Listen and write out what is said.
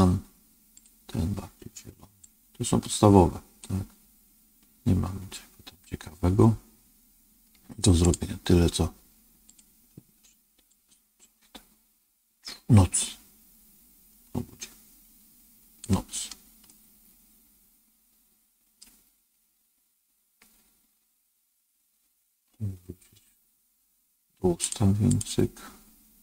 ten bardziej zielony. To są podstawowe, tak? Nie mamy niczego tam ciekawego do zrobienia. Tyle co noc. Noc. Do ustawień, cyk.